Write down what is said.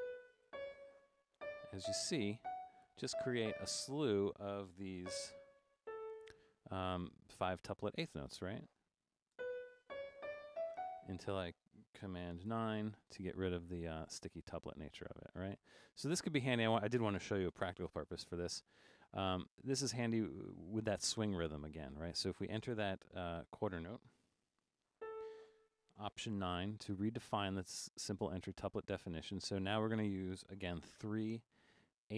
as you see, just create a slew of these 5-tuplet eighth notes, right? Until I command 9 to get rid of the sticky tuplet nature of it, right? So this could be handy. I did want to show you a practical purpose for this. This is handy with that swing rhythm again, right? So if we enter that quarter note, option 9 to redefine this simple entry tuplet definition. So now we're going to use, again, 3